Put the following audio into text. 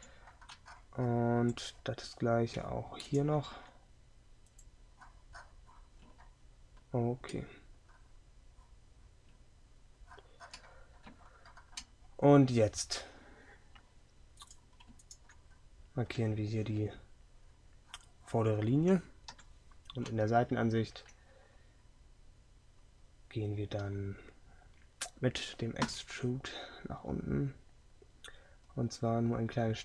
Und das gleiche auch hier noch. Okay. Und jetzt markieren wir hier die vordere Linie. Und in der Seitenansicht gehen wir dann mit dem Extrude nach unten. Und zwar nur ein kleines